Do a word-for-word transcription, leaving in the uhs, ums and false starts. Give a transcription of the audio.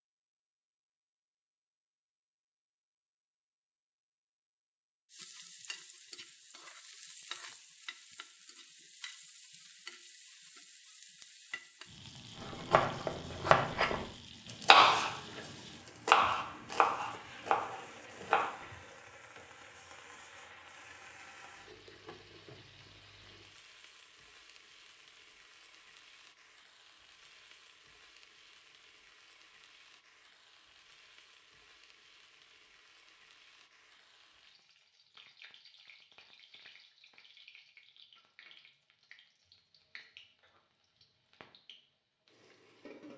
(no speech)